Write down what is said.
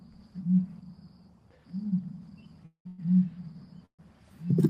(no speech)